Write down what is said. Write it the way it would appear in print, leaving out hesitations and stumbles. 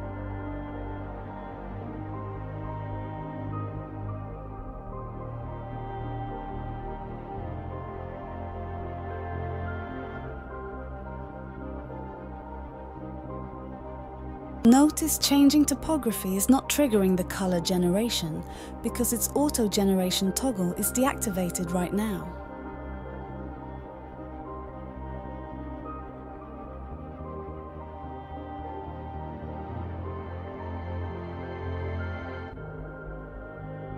Notice changing topography is not triggering the color generation because its auto-generation toggle is deactivated right now.